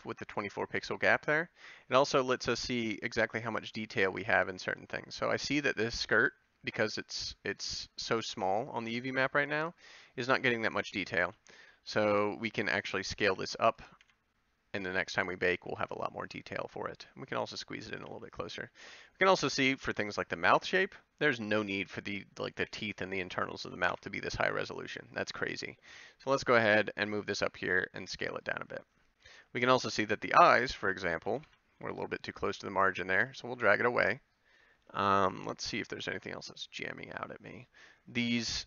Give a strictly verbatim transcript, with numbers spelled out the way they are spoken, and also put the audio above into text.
with the twenty-four pixel gap there. It also lets us see exactly how much detail we have in certain things. So I see that this skirt, because it's it's so small on the U V map right now, is not getting that much detail. So we can actually scale this up, and the next time we bake, we'll have a lot more detail for it. We can also squeeze it in a little bit closer. We can also see for things like the mouth shape, there's no need for the like the teeth and the internals of the mouth to be this high resolution. That's crazy. So let's go ahead and move this up here and scale it down a bit. We can also see that the eyes, for example, we're a little bit too close to the margin there, so we'll drag it away. Um, let's see if there's anything else that's jamming out at me. These